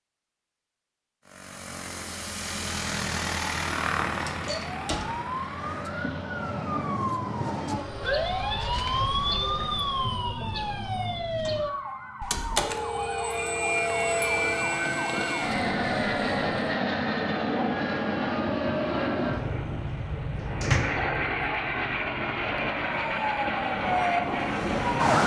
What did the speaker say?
(no speech)